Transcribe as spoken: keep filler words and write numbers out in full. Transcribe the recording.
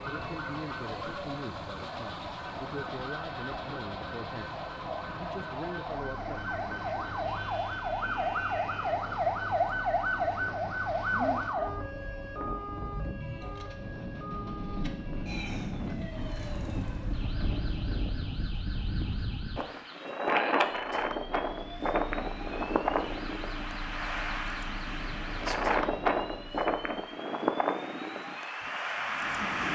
Quello sentimento che questa musica lo fa deteriorare connezione because he just want to follow a trend.